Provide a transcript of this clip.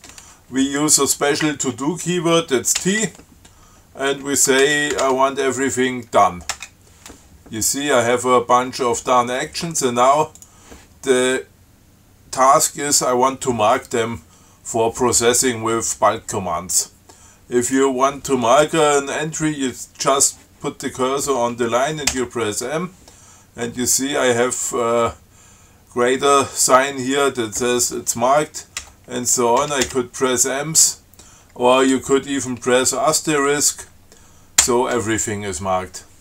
we use a special to-do keyword, that's T, and we say I want everything done. You see, I have a bunch of done actions, and now the task is I want to mark them for processing with bulk commands. If you want to mark an entry, you just put the cursor on the line and you press M, and you see I have a greater sign here that says it's marked, and so on. I could press M's, or you could even press asterisk, so everything is marked.